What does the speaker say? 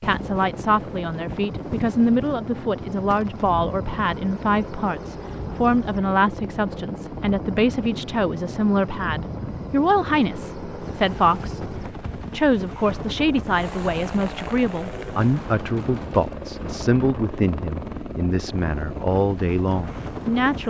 Cats alight softly on their feet, because in the middle of the foot is a large ball or pad in 5 parts, formed of an elastic substance, and at the base of each toe is a similar pad. "Your Royal Highness," said Fox, chose of course the shady side of the way as most agreeable. Unutterable thoughts assembled within him in this manner all day long. Naturally